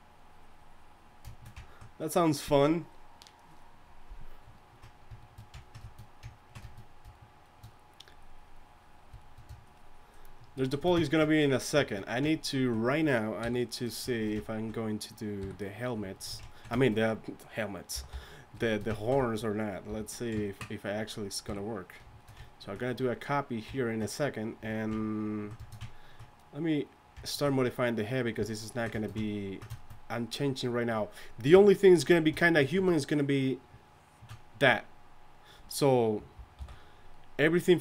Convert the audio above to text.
That sounds fun. The poly is gonna be in a second. I need to, right now, I need to see if I'm going to do the helmets. I mean the helmets. The horns or not. Let's see if actually it's gonna work. So I'm gonna do a copy here in a second, and let me start modifying the head because this is not gonna be, I'm changing right now. The only thing is gonna be kind of human is gonna be that. So everything